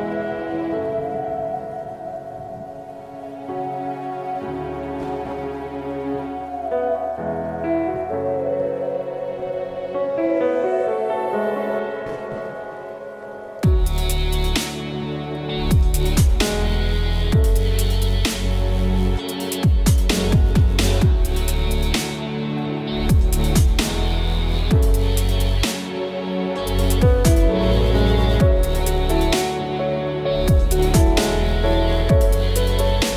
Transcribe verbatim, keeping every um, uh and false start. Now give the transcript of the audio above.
(no speech)